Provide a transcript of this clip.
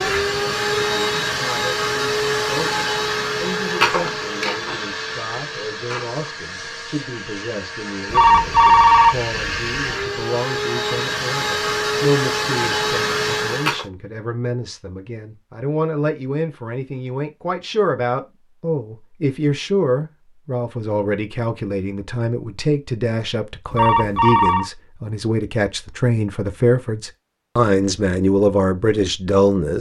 Jane Austen should be possessed in the original quality which belonged to each other. No mysterious separation could ever menace them again. I don't want to let you in for anything you ain't quite sure about. Oh, if you're sure. Ralph was already calculating the time it would take to dash up to Claire Van Degen's on his way to catch the train for the Fairfords. Hines' manual of our British dullness